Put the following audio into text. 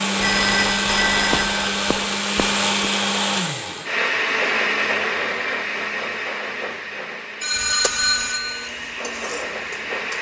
(no speech)